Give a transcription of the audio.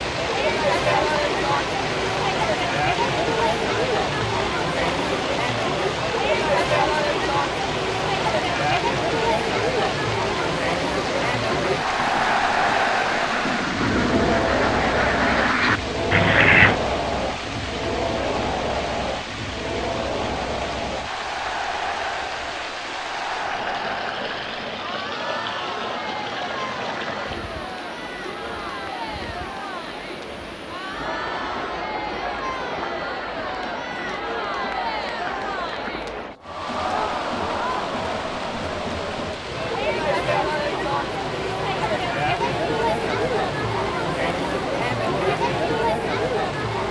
(no speech)